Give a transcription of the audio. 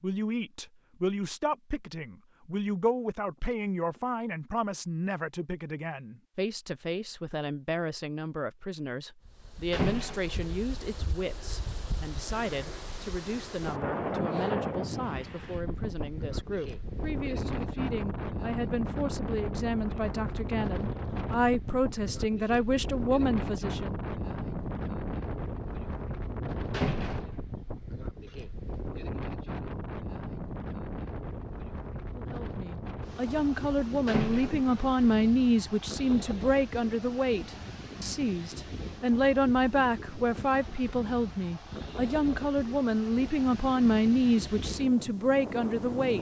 Will you eat? Will you stop picketing? Will you go without paying your fine and promise never to picket again?" Face to face with an embarrassing number of prisoners, the administration used its wits and decided to reduce the number to a manageable size before imprisoning this group. "Previous to the feeding, I had been forcibly examined by Dr. Gannon, I protesting that I wished a woman physician. Who held me, a young colored woman leaping upon my knees, which seemed to break under the weight, seized and laid on my back where 5 people held me, a young colored woman leaping upon my knees, which seemed to break under the weight.